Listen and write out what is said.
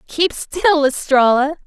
Keep still, Estrella.